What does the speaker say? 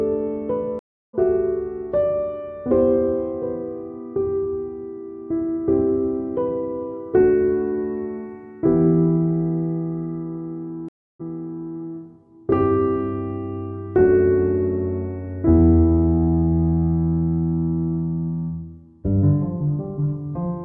(no speech)